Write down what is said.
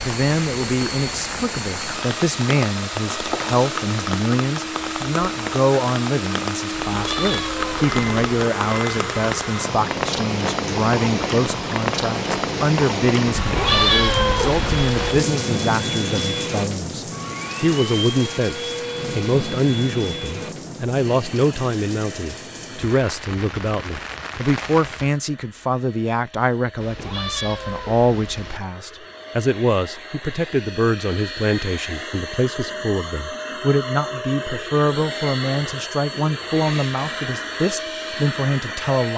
To them it will be inexplicable that this man, with his health and his millions, should not go on living as his class lives, keeping regular hours at desk and stock exchange, driving close contracts, underbidding his competitors, and exulting in the business disasters of his fellows. Here was a wooden fence, a most unusual thing, and I lost no time in mounting it, to rest and look about me. But before fancy could father the act, I recollected myself and all which had passed. As it was, he protected the birds on his plantation, and the place was full of them. Would it not be preferable for a man to strike one full on the mouth with his fist than for him to tell a lie